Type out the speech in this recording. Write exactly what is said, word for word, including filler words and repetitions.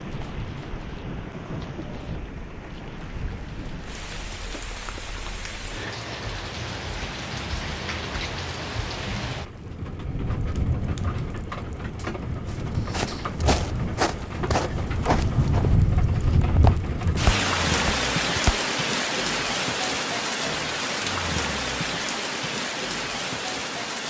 (no speech)